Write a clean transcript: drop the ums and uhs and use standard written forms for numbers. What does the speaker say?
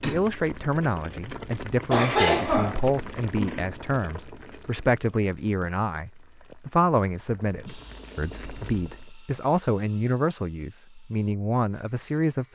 To illustrate terminology, and to differentiate between pulse and beat as terms, respectively of ear and eye, the following is submitted. Beat is also in universal use, meaning one of a series of